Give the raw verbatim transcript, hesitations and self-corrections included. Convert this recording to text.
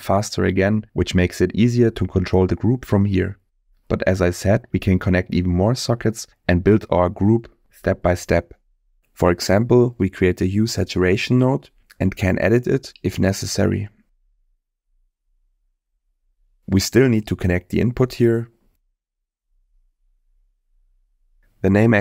faster again, which makes it easier to control the group from here. But as I said, we can connect even more sockets and build our group step by step. For example, we create a hue saturation node and can edit it if necessary. We still need to connect the input here. The name